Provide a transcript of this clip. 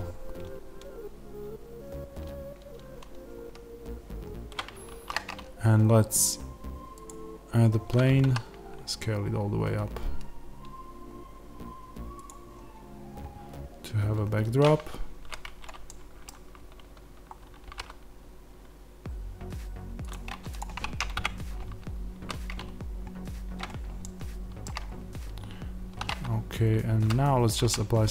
And let's add the plane, scale it all the way up to have a backdrop. Okay, and now let's just apply